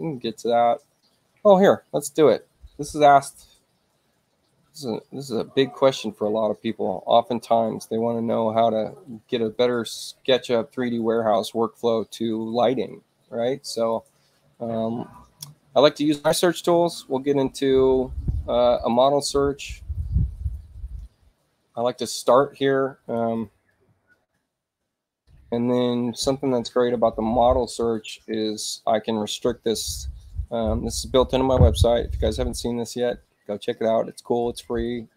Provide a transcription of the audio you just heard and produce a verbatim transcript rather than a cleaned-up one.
We can get to that. Oh, here, let's do it. This is asked. This is, a, this is a big question for a lot of people. Oftentimes, they want to know how to get a better SketchUp three D warehouse workflow to lighting, right? So um, I like to use my search tools. We'll get into uh, a model search. I like to start here. Um, and then something that's great about the model search is I can restrict this. Um, this is built into my website. If you guys haven't seen this yet, go check it out. It's cool. It's free.